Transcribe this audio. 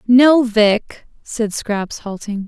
No, Vic, said Scraps, halting.